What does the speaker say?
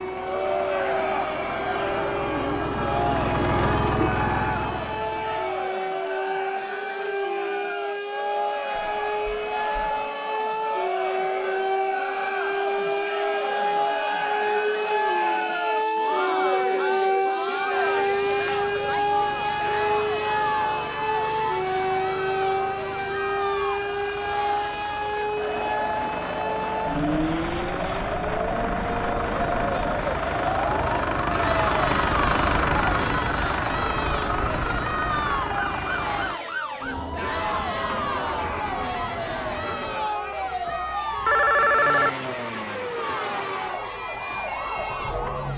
(no speech)